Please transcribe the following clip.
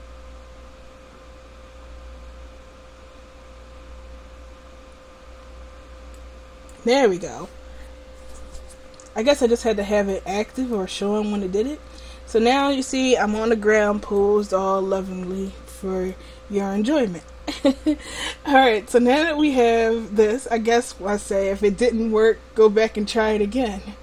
There we go. I guess I just had to have it active or showing when it did it. So now you see I'm on the ground posed all lovingly for your enjoyment. Alright, so now that we have this, I guess I say if it didn't work, go back and try it again.